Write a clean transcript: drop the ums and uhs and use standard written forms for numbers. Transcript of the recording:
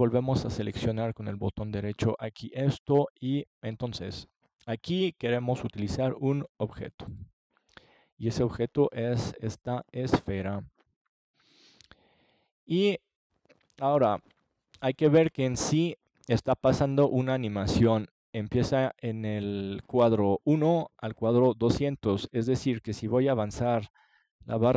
volvemos a seleccionar con el botón derecho aquí esto y entonces aquí queremos utilizar un objeto. Y ese objeto es esta esfera. Y ahora hay que ver que en sí está pasando una animación. Empieza en el cuadro 1 al cuadro 200. Es decir, que si voy a avanzar la barra